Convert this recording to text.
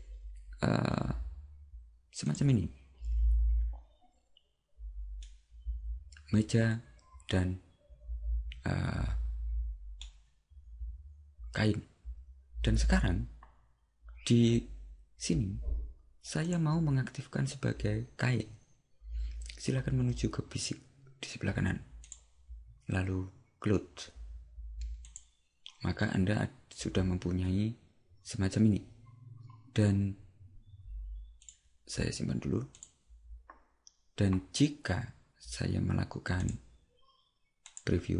semacam ini, meja dan kain. Dan sekarang di sini saya mau mengaktifkan sebagai kain. Silakan menuju ke basic di sebelah kanan, lalu cloth. Maka Anda sudah mempunyai semacam ini. Dan saya simpan dulu. Dan jika saya melakukan preview,